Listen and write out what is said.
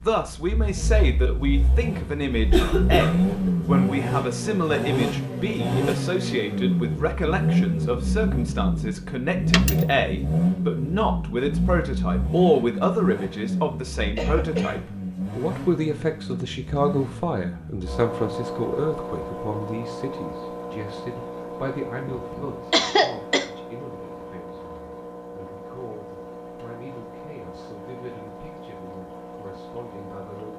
Thus, we may say that we think of an image A when we have a similar image B associated with recollections of circumstances connected with A, but not with its prototype or with other images of the same prototype. What were the effects of the Chicago fire and the San Francisco earthquake upon these cities, suggested by the annual floods which inundated things, and recalled the primeval chaos so vivid and pictured in corresponding by the